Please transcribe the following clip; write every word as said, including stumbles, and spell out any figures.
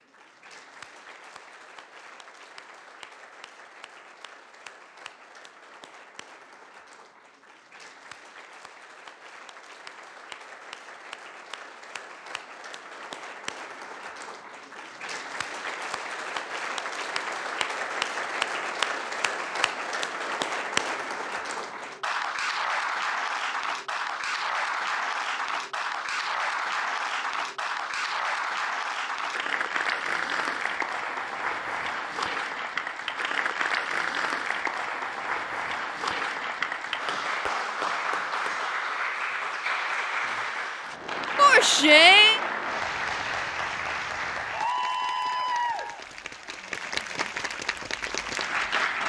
Shane.